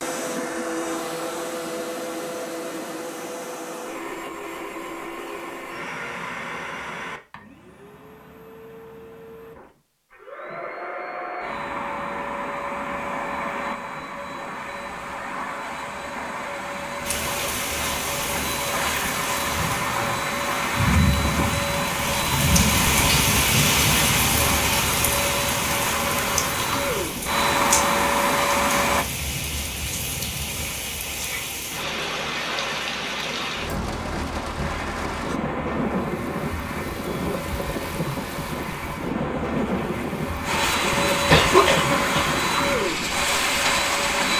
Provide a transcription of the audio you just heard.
(no speech)